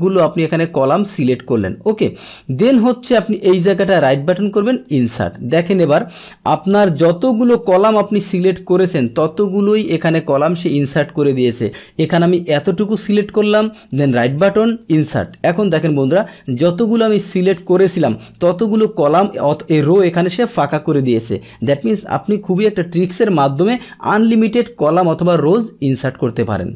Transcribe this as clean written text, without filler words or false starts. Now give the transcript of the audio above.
গুলো আপনি এখানে কলাম সিলেক্ট করলেন। ওকে, দেন হচ্ছে আপনি এই জায়গাটা রাইট বাটন করবেন, ইনসার্ট। দেখেন এবার আপনার যতগুলো কলাম আপনি সিলেক্ট করেছেন ততগুলোই এখানে কলাম সে ইনসার্ট করে দিয়েছে। এখানে আমি এতটুকু সিলেক্ট করলাম, দেন রাইট বাটন, ইনসার্ট। এখন দেখেন বন্ধুরা, যতগুলো আমি সিলেক্ট করেছিলাম ততগুলো কলাম রো এখানে সে ফাঁকা করে দিয়েছে। দ্যাট মিনস আপনি খুবই একটা ট্রিক্সের মাধ্যমে আনলিমিটেড কলাম অথবা রোজ ইনসার্ট করতে পারেন।